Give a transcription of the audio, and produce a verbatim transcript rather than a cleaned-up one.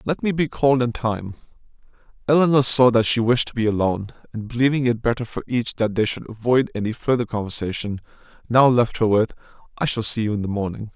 Let me be cold in time. Eleanor saw that she wished to be alone, and believing it better for each that they should avoid any further conversation, now left her with, "I shall see you in the morning."